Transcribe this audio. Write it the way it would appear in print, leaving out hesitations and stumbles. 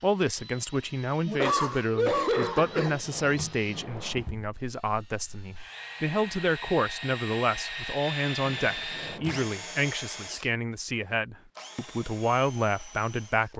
All this, against which he now inveighed so bitterly, was but a necessary stage in the shaping of his odd destiny. They held to their course, nevertheless, with all hands on deck, eagerly, anxiously scanning the sea ahead. With a wild laugh bounded backward